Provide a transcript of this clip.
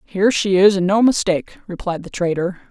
"Here she is, and no mistake," replied the trader.